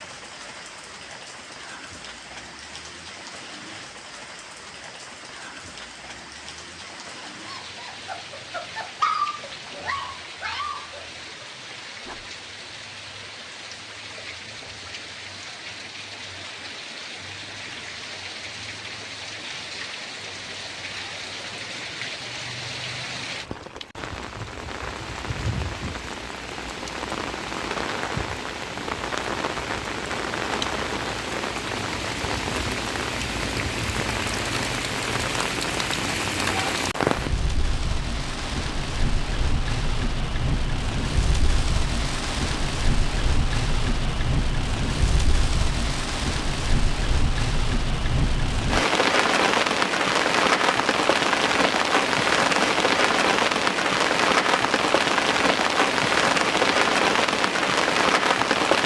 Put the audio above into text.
(no speech)